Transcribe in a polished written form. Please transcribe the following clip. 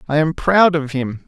I am proud of him.